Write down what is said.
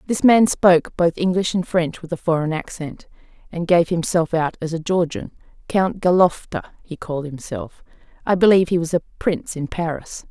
This man spoke both English and French with a foreign accent, and gave himself out as a Georgian. Count Galofta, he called himself. I believe he was a prince in Paris.